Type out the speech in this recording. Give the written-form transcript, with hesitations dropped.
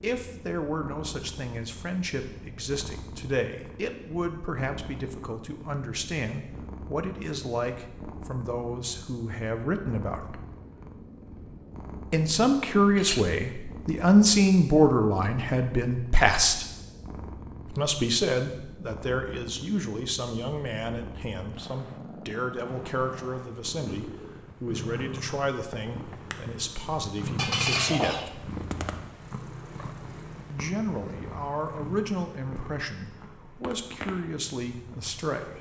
If there were no such thing as friendship existing today, it would perhaps be difficult to understand what it is like from those who have written about it. In some curious way, the unseen borderline had been passed. It must be said that there is usually some young man at hand, some daredevil character of the vicinity, who is ready to try the thing and is positive he can succeed at it. Generally, our original impression was curiously astray.